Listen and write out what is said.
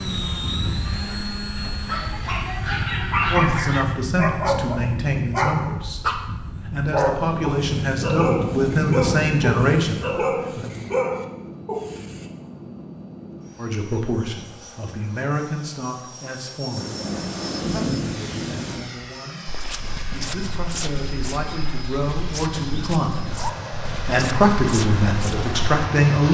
Once it's enough descendants to maintain its numbers. And as the population has doubled within the same generation, a larger proportion of the American stock as formerly. Global warming? Is this prosperity likely to grow or to decline? And practical method of extracting